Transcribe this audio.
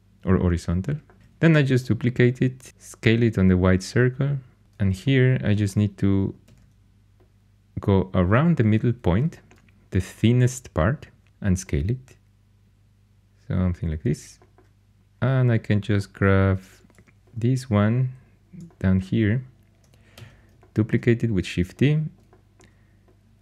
or horizontal. Then I just duplicate it, scale it on the white circle, and here I just need to go around the middle point, the thinnest part, and scale it. Something like this. And I can just grab this one down here, duplicate it with Shift D,